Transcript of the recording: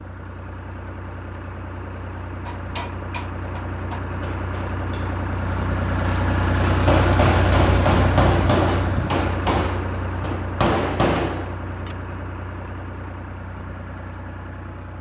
(no speech)